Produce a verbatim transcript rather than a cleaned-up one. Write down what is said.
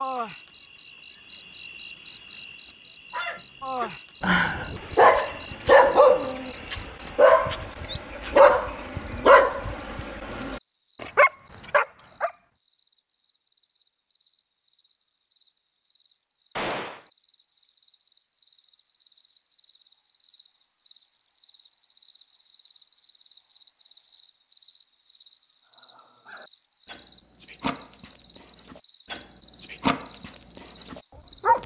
Oh. Oh.